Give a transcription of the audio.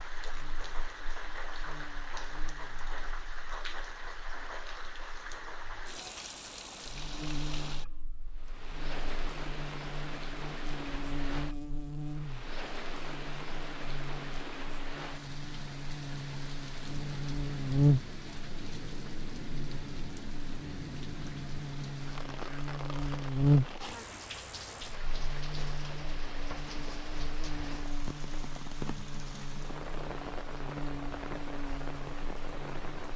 (no speech)